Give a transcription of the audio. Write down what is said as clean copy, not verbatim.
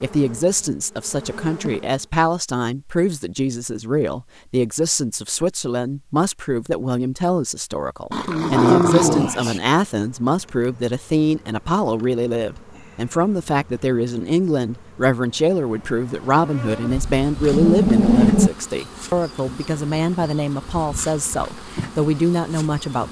If the existence of such a country as Palestine proves that Jesus is real, the existence of Switzerland must prove that William Tell is historical. And the existence of an Athens must prove that Athene and Apollo really lived. And from the fact that there is an England, Reverend Shaler would prove that Robin Hood and his band really lived in 1160. Historical because a man by the name of Paul says so, though we do not know much about